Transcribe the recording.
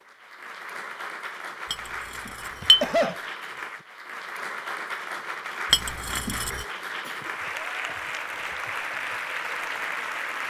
(no speech)